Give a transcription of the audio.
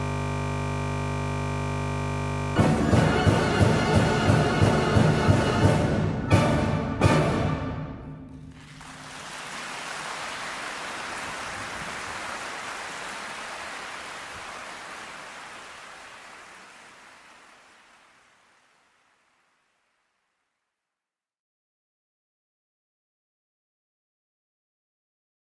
(no speech)